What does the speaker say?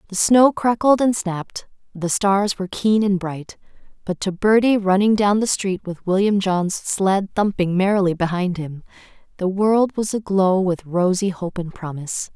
The snow crackled and snapped. The stars were keen and bright. But to Birdie, running down the street with William John's sled thumping merrily behind him, the world was aglow with rosy hope and promise.